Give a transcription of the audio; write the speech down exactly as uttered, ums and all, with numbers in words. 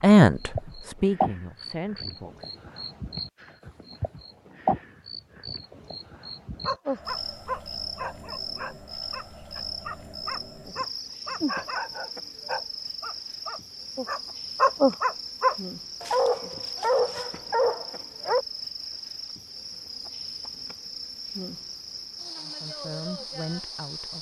And speaking of sentry boxes, oh. Hmm. Hmm. Confirmed went out of